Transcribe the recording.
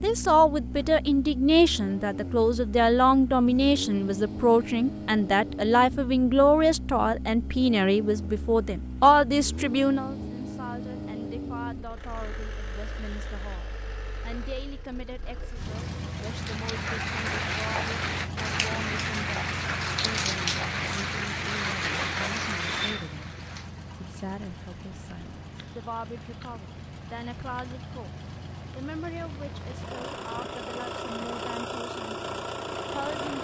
They saw with bitter indignation that the close of their long domination was approaching and that a life of inglorious toil and penury was before them. All these tribunals insulted and defied the authority of Westminster Hall, and daily committed excesses which the most distinguished royalists had warmly condemned, even in their 1911 National Assembly meeting. It sat in helpless silence. The barbaric recovered. Then a tragic course, the memory of which is still, after the lapse of more than 2 centuries, held in